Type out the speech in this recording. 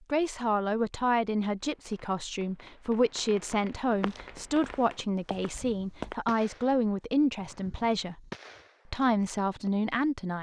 Grace Harlow, attired in her gypsy costume, for which she had sent home, stood watching the gay scene, her eyes glowing with interest and pleasure. Time this afternoon and tonight.